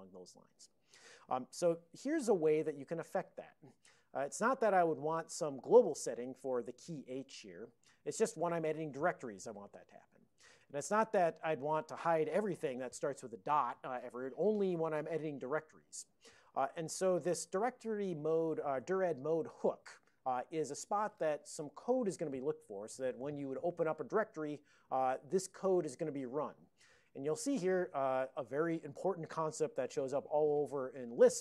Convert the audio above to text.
those lines. So here's a way that you can affect that. It's not that I would want some global setting for the key H here. It's just when I'm editing directories, I want that to happen. And it's not that I'd want to hide everything that starts with a dot ever, only when I'm editing directories. And so this directory mode, dired mode hook is a spot that some code is going to be looked for, so that when you would open up a directory, this code is going to be run. And you'll see here a very important concept that shows up all over in Lisp